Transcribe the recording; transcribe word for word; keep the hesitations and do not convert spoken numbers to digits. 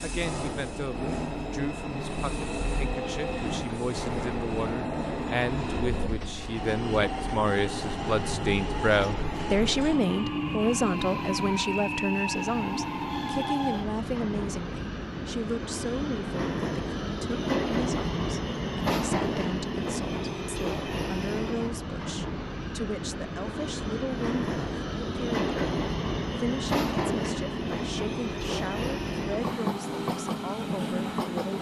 Again, he bent over, drew from his pocket a handkerchief which he moistened in the water, and with which he then wiped Marius's blood-stained brow. There she remained, horizontal as when she left her nurse's arms, kicking and laughing amazingly. She looked so rueful that the king took her in his arms, and they sat down to consult, slowly, under a rose bush, to which the elfish little wind had carried her, finishing its mischief by shaking a shower of red rose leaves all over the little